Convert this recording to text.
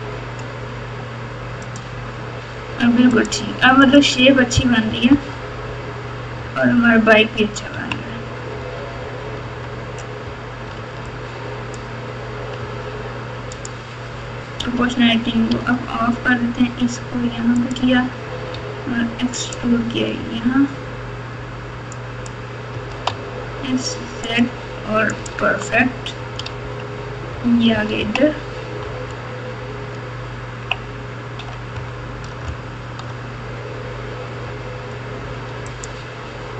अब बिल्कुल ठीक, अब मतलब शेप अच्छी बन रही है और हमारा बाइक भी अच्छा बन रहा है। प्रोपोर्शनैलिटी को अब ऑफ कर देते हैं, इसको यहाँ पे किया और एक्सट्रूड किया यहाँ सेट और परफेक्ट, ये आ गया इधर।